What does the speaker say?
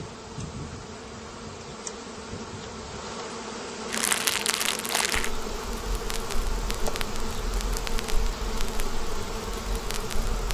(no speech)